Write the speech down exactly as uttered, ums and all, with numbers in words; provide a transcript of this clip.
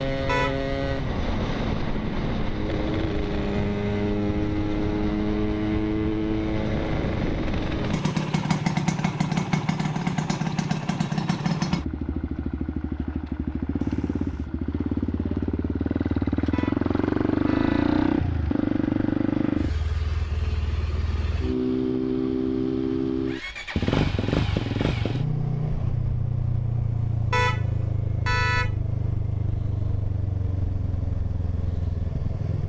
(no speech)